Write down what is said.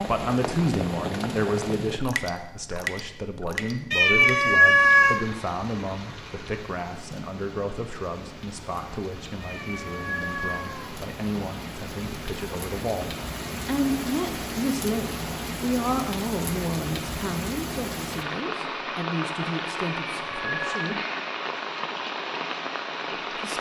But on the Tuesday morning, there was the additional fact established that a bludgeon loaded with lead had been found among the thick grass and undergrowth of shrubs in a spot to which it might easily have been thrown by anyone attempting to pitch it over the wall. And yet, Miss Lane, we are all more or less cowards or pursuers, at least to the extent of suppression.